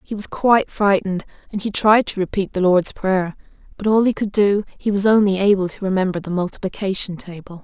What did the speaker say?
He was quite frightened, and he tried to repeat the Lord's Prayer, but all he could do, he was only able to remember the multiplication table.